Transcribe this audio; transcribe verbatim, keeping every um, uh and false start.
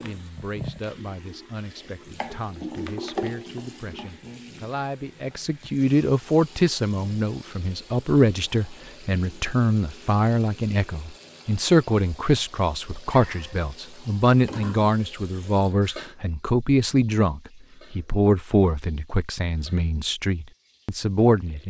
Then, braced up by this unexpected tonic to his spiritual depression, Calliope executed a fortissimo note from his upper register, and returned the fire like an echo. Encircled and crisscrossed with cartridge belts, abundantly garnished with revolvers, and copiously drunk, he poured forth into Quicksand's main street. Insubordinate